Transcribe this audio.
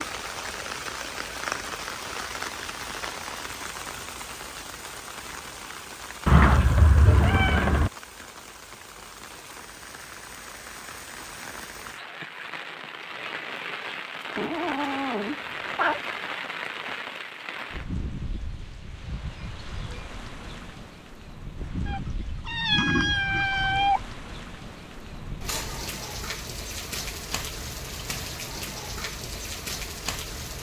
(no speech)